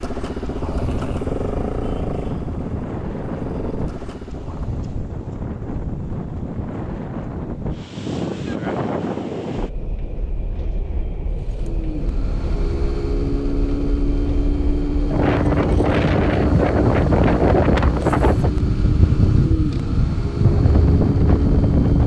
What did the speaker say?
(no speech)